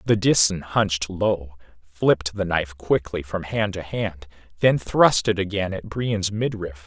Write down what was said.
The Disan hunched low, flipped the knife quickly from hand to hand, then thrust it again at Brienne's midriff.